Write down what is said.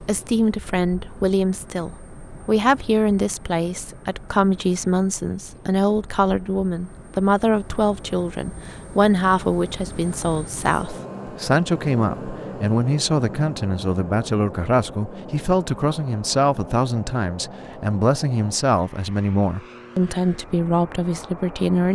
Esteemed friend William Still, we have here in this place, at Comegys Munson's, an old coloured woman, the mother of 12 children, one half of which has been sold south. Sancho came up, and when he saw the countenance of the bachelor Carrasco, he fell to crossing himself 1,000 times, and blessing himself as many more. Content to be robbed of his liberty and earnings.